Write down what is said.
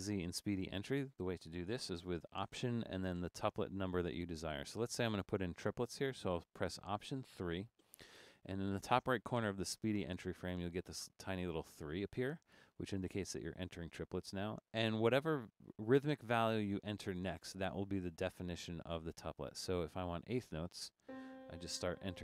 in speedy entry. The way to do this is with Option and then the tuplet number that you desire. So let's say I'm going to put in triplets here, so I'll press Option 3. And in the top right corner of the speedy entry frame, you'll get this tiny little 3 appear, which indicates that you're entering triplets now. And whatever rhythmic value you enter next, that will be the definition of the tuplet. So if I want eighth notes, I just start entering